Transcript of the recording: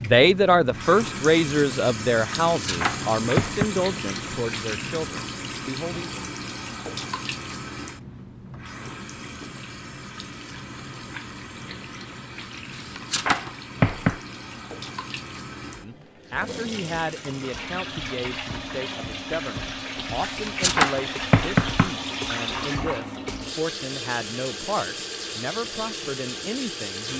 They that are the first raisers of their houses are most indulgent towards their children, beholding. After he had, in the account he gave to the state of his government, often interlaced this speech, and in this Fortune had no part, never prospered in anything he